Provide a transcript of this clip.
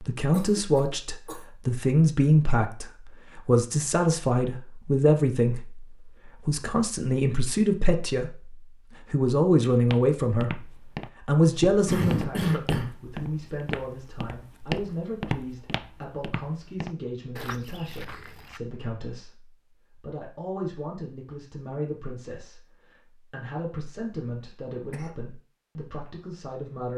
The Countess watched the things being packed, was dissatisfied with everything, was constantly in pursuit of Petya, who was always running away from her, and was jealous of Natasha, with whom he spent all his time. I was never pleased at Bolkonsky's engagement with Natasha, said the Countess, but I always wanted Nicholas to marry the princess, and had a presentiment that it would happen. The practical side of matters